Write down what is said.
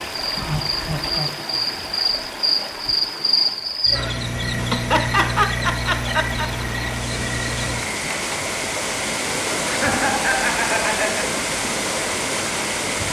(no speech)